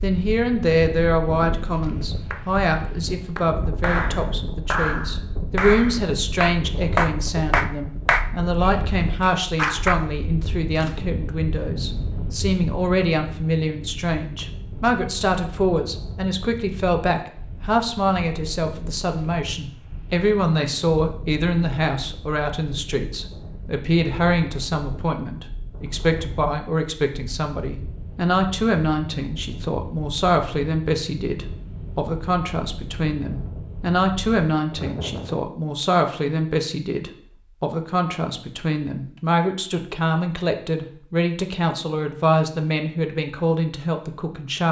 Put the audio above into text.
Then here and there are wide columns, high up as if above the very tops of the trees. The rooms had a strange echoing sound in them, and the light came harshly and strongly in through the uncurtained windows, seeming already unfamiliar and strange. Margaret started forwards and as quickly fell back, half smiling at herself for the sudden motion. Everyone they saw, either in the house or out in the streets, appeared hurrying to some appointment, expected by or expecting somebody. And I too am 19, she thought, more sorrowfully than Bessie did, of the contrast between them. And I too am 19, she thought, more sorrowfully than Bessie did, of the contrast between them. Margaret stood calm and collected, ready to counsel or advise the men who had been called in to help the cook and Charlotte.